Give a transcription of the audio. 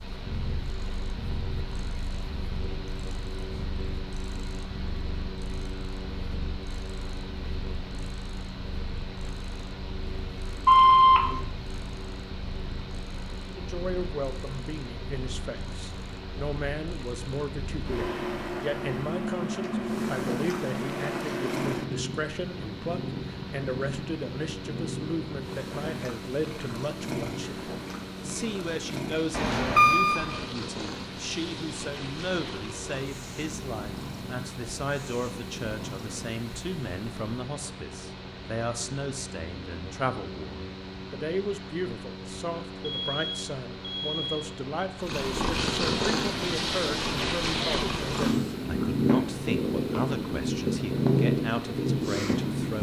The joy of welcome beaming in his face. No man was more vituperative, yet in my conscience I believe that he acted with discretion and pluck, and arrested a mischievous movement that might have led to much bloodshed. See where she goes in her newfound beauty, she who so nobly saved his life. At the side door of the church are the same two men from the hospice. They are snow-stained and travel-worn. The day was beautiful, soft with a bright sun, one of those delightful days which so frequently occur in the early part of the day. I could not think what other questions he could get out of his brain to throw